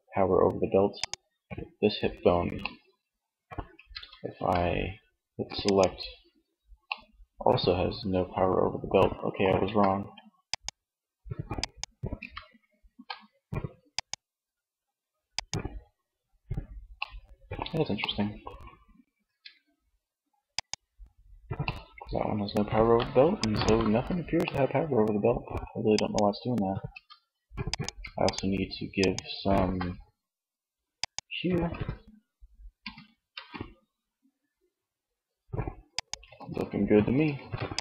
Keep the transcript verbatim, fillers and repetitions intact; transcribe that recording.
power over the belt. This hip bone, if I hit select, also has no power over the belt. Okay, I was wrong. That's interesting. That one has no power over the belt, and so nothing appears to have power over the belt. I really don't know why it's doing that. I also need to give some Q. Looking good to me.